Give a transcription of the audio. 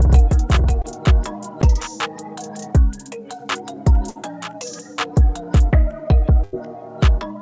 (no speech)